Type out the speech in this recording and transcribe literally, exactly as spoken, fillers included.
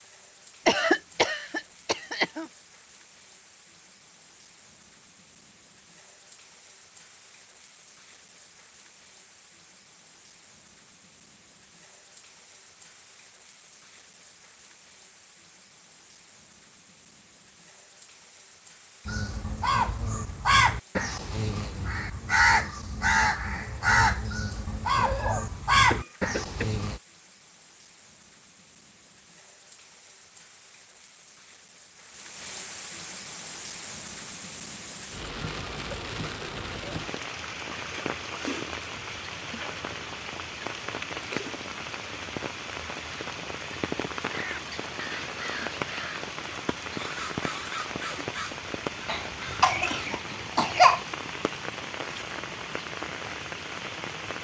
(no speech)